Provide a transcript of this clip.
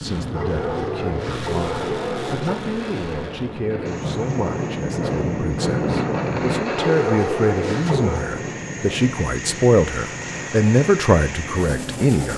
since the death of the king her father, but not the one she cared for so much as his little princess, was so terribly afraid of losing her that she quite spoiled her, and never tried to correct any of